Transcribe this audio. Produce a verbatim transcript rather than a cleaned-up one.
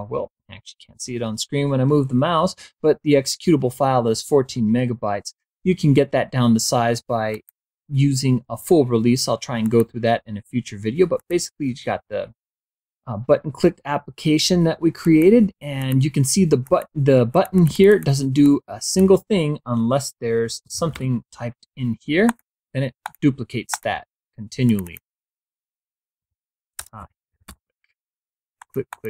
well, I actually can't see it on screen when I move the mouse, but the executable file is fourteen megabytes. You can get that down to size by using a full release. I'll try and go through that in a future video, but basically you've got the uh, button clicked application that we created, and you can see the, but the button here doesn't do a single thing unless there's something typed in here, and it duplicates that continually. Ah, click, click,